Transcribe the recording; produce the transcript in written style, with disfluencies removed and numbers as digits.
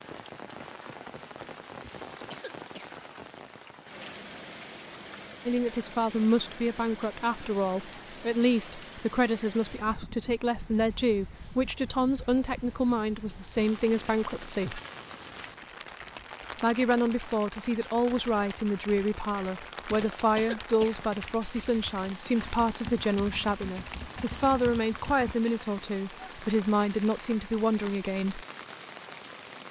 Feeling that his father must be a bankrupt after all, at least the creditors must be asked to take less than their due, which to Tom's untechnical mind was the same thing as bankruptcy. Maggie ran on before to see that all was right in the dreary parlour, where the fire, dulled by the frosty sunshine, seemed part of the general shabbiness. His father remained quiet a minute or two, but his mind did not seem to be wandering again.